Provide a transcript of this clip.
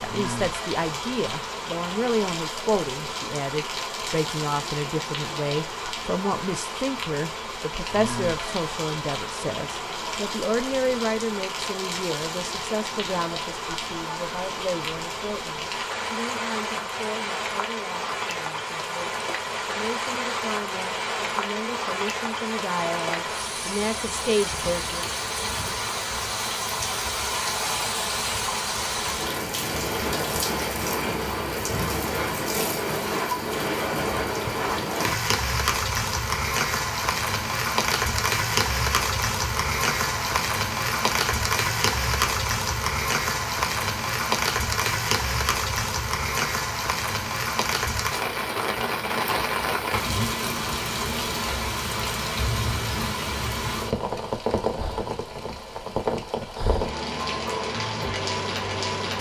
At least that's the idea, though I'm really only quoting, she added, breaking off in a different way from what Miss Finkler, the professor of social endeavor, says. What the ordinary writer makes in a year, the successful dramatist receives without labor in a fortnight. She didn't mind to afford his total loss of the nation of the climate, the tremendous omission from the dialogue, the knack of stage portraits.